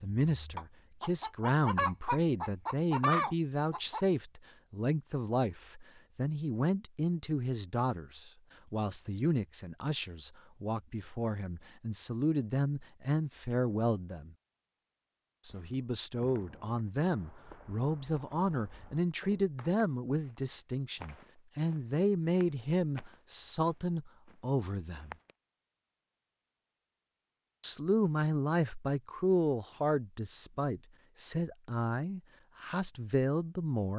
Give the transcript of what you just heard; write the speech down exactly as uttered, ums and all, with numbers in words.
The minister kissed ground and prayed that they might be vouchsafed length of life. Then he went in to his daughters, whilst the eunuchs and ushers walked before him, and saluted them and farewelled them. So he bestowed on them robes of honour, and entreated them with distinction, and they made him sultan over them. "Slew my life by cruel hard despite," said I, "hast veiled the more?"